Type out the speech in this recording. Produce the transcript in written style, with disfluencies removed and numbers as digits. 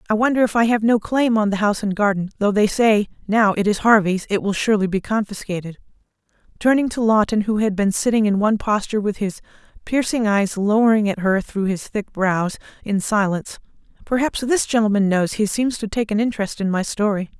I wonder if I have no claim on the house and garden, though they say, now it is Harvey's, it will surely be confiscated. Turning to Lawton, who had been sitting in one posture with his piercing eyes lowering at her through his thick brows, in silence, "Perhaps this gentleman knows. He seems to take an interest in my story."